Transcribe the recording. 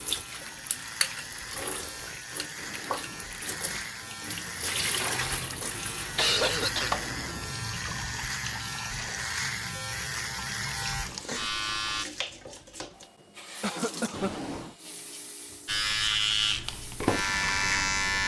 (no speech)